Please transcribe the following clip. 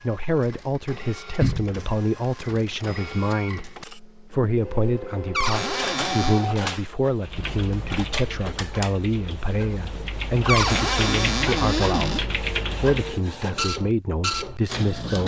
Now Herod altered his testament upon the alteration of his mind. For he appointed Antipas, to whom he had before left the kingdom, to be tetrarch of Galilee and Perea, and granted the kingdom to Archelaus. For the king's death was made known, dismissed so,